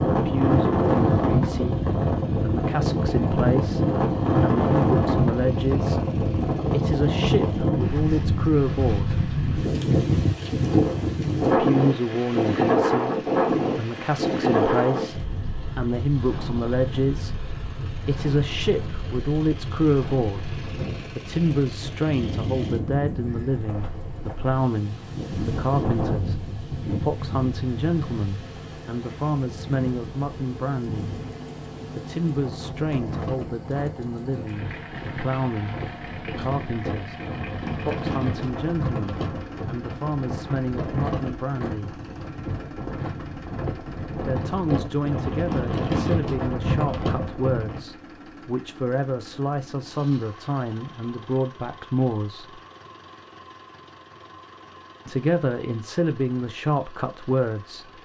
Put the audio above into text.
views of all the BC castles in place, and looking up some of the ledges. It is a ship with all its crew aboard. Views of all in BC, and the castles in place, and the hymn books on the ledges. It is a ship with all its crew aboard. The timbers strain to hold the dead and the living, the ploughmen, the carpenters, the fox-hunting gentlemen, and the farmers smelling of mutton brandy. The timbers strain to hold the dead and the living, the ploughmen, the carpenters, the fox-hunting gentlemen, and the farmers smelling of mutton brandy. Their tongues join together in syllabing the sharp-cut words, which forever slice asunder time and the broad-backed moors. Together in syllabing the sharp-cut words,